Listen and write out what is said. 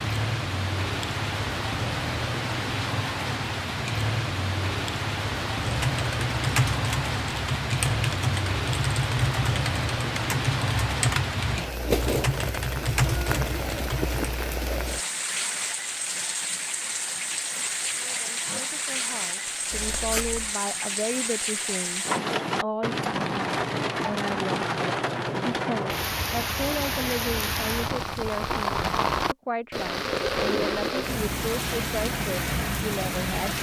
To be followed by a very bitty swing, all and I loved it. That soul of the living unlimited creation. Quite right, and you're lucky to replace the self-worth you never had.